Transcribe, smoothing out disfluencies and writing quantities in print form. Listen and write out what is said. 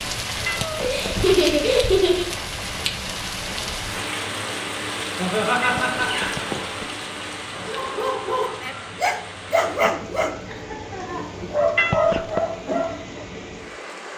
(no speech)